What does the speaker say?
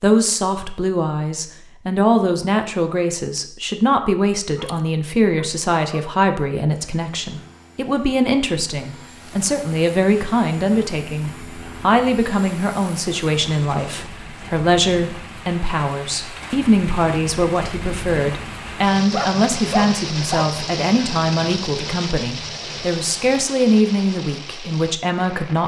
Those soft blue eyes, and all those natural graces, should not be wasted on the inferior society of Highbury and its connection. It would be an interesting, and certainly a very kind undertaking, highly becoming her own situation in life, her leisure and powers. Evening parties were what he preferred, and, unless he fancied himself at any time unequal to company, there was scarcely an evening in the week in which Emma could not